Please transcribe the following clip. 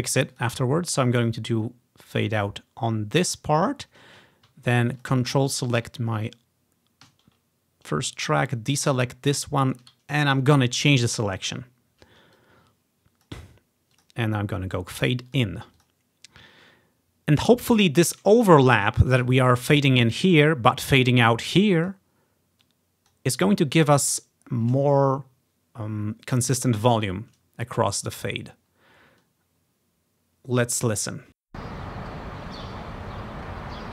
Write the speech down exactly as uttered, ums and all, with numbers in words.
fix it afterwards. So I'm going to do fade out on this part, then control select my first track, deselect this one, and I'm gonna change the selection. And I'm gonna go fade in. And hopefully this overlap that we are fading in here, but fading out here, is going to give us more um, consistent volume across the fade. Let's listen.